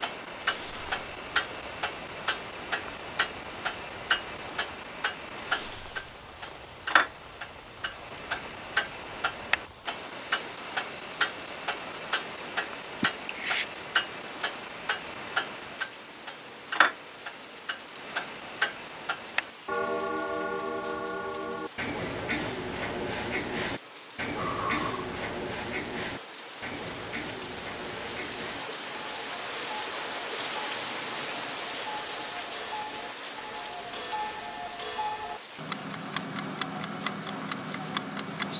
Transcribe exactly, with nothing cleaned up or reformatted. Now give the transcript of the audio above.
(no speech)